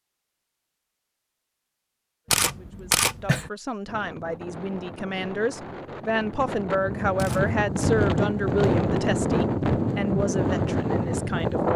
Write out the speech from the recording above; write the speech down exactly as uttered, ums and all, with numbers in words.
which was kept up for some time by these windy commanders. Van Poffenburgh, however, had served under William the Testy, and was a veteran in this kind of